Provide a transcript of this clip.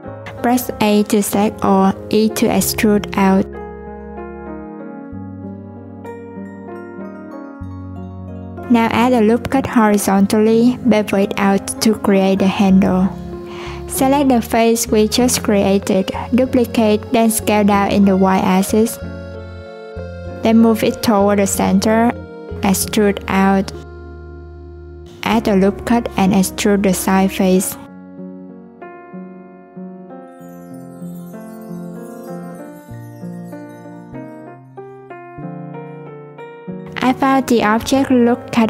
Press A to stack or E to extrude out. Now add a loop cut horizontally, bevel it out to create the handle. Select the face we just created, duplicate, then scale down in the y-axis. Then move it toward the center, extrude out. Add a loop cut and extrude the side face. I found the object looked cut